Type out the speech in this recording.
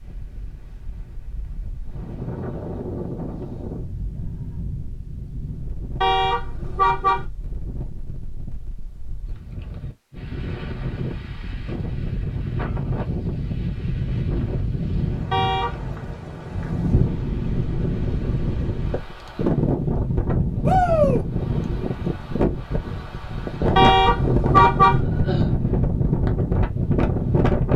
(no speech)